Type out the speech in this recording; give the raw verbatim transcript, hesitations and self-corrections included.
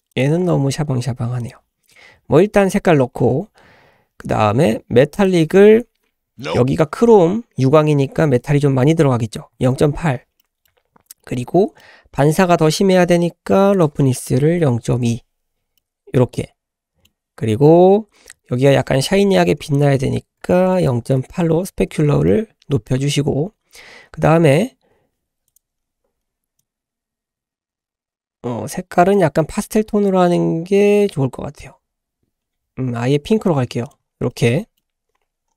얘는 너무 샤방샤방하네요. 뭐 일단 색깔 넣고 그 다음에 메탈릭을 여기가 크롬 유광이니까 메탈이 좀 많이 들어가겠죠. 영 점 팔. 그리고 반사가 더 심해야 되니까 러프니스를 영 점 이. 이렇게. 그리고 여기가 약간 샤이니하게 빛나야 되니까 영 점 팔로 스페큘러를 높여주시고 그 다음에 어, 색깔은 약간 파스텔 톤으로 하는 게 좋을 것 같아요. 음, 아예 핑크로 갈게요. 이렇게.